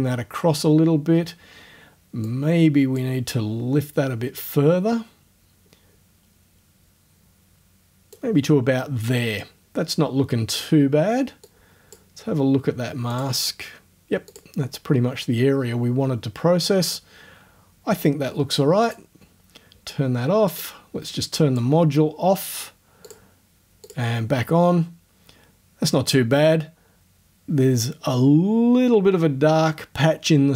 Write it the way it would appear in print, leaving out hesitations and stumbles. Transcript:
that across a little bit. Maybe we need to lift that a bit further. Maybe to about there. That's not looking too bad. Let's have a look at that mask. Yep, that's pretty much the area we wanted to process. I think that looks all right. Turn that off. Let's just turn the module off and back on. That's not too bad. There's a little bit of a dark patch in the